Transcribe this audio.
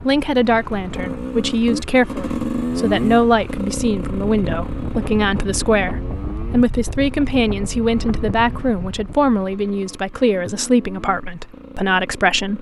Link had a dark lantern, which he used carefully, so that no light could be seen from the window, looking onto the square, and with his 3 companions he went into the back room which had formerly been used by Clear as a sleeping apartment. An odd expression,